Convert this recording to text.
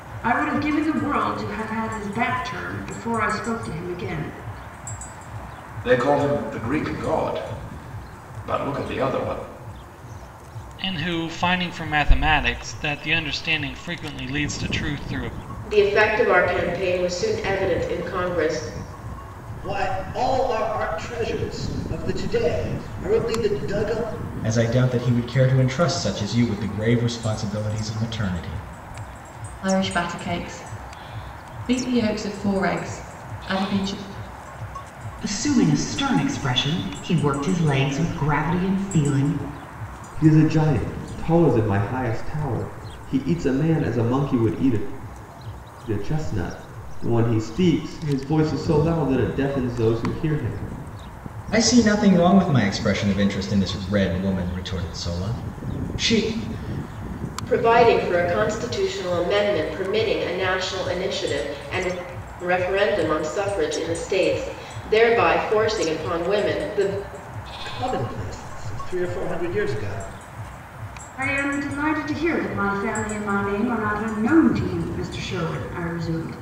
I would have given the world to have had his back turned before I spoke to him again. They call him the Greek god. But look at the other one. And who, finding from mathematics that the understanding frequently leads to truth through... The effect of our campaign was soon evident in Congress. Why, all our art treasures of the today are only the dug up... As I doubt that he would care to entrust such as you with the grave responsibilities of maternity. Irish batter cakes. Beat the yolks of 4 eggs. Add a pinch of... Assuming a stern expression, he worked his legs with gravity and feeling. He is a giant, taller than my highest tower. He eats a man as a monkey would eat a chestnut. When he speaks, his voice is so loud that it deafens those who hear him. I see nothing wrong with my expression of interest in this red woman, retorted Sola. She... Providing for a constitutional amendment permitting a national initiative and a referendum on suffrage in the states, thereby forcing upon women the commonplace 300 or 400 years ago. I am delighted to hear that my family and my name are not unknown to you, Mr. Sherwood, I resumed.